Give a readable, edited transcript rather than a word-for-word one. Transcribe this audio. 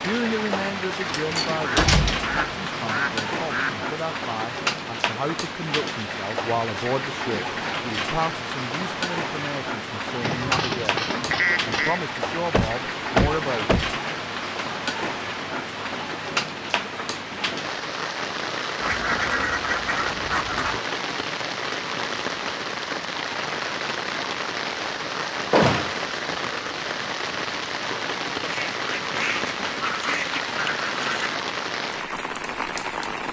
Usually managers agenda wishes to keep some confidence options for their class as to how to conduct himself while aboard the ship. He imparted some useful information concerning navigation and promised to show Bob more about it.